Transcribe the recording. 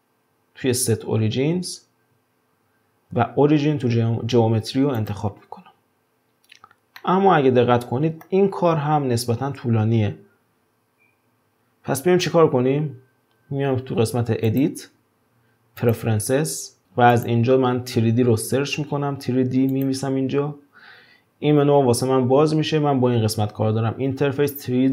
توی ست اوریجینز و اوریجین تو جیومتری رو انتخاب میکنم. اما اگه دقت کنید این کار هم نسبتا طولانیه. پس بیایم چی کار کنیم؟ میام تو قسمت ادیت پرفرنسز و از اینجا من 3D رو سرچ میکنم، 3D می‌نویسم اینجا. این منو واسه من باز میشه. من با این قسمت کار دارم، اینترفیس 3D